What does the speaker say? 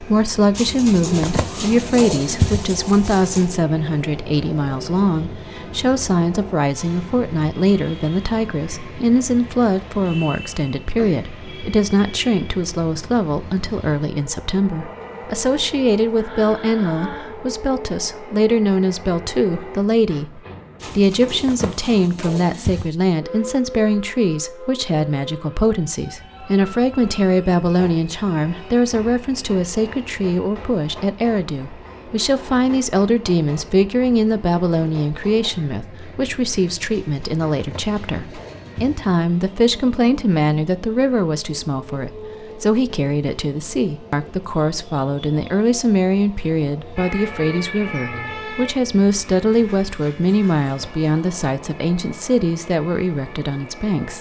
more sluggish in movement, the Euphrates, which is 1,780 miles long, shows signs of rising a fortnight later than the Tigris and is in flood for a more extended period. It does not shrink to its lowest level until early in September. Associated with Bel-Enlil was Beltis, later known as Beltu, the Lady. The Egyptians obtained from that sacred land incense-bearing trees which had magical potencies. In a fragmentary Babylonian charm, there is a reference to a sacred tree or bush at Eridu. We shall find these elder demons figuring in the Babylonian creation myth, which receives treatment in the later chapter. In time, the fish complained to Manu that the river was too small for it, so he carried it to the sea. The course followed in the early Sumerian period by the Euphrates River, which has moved steadily westward many miles beyond the sites of ancient cities that were erected on its banks.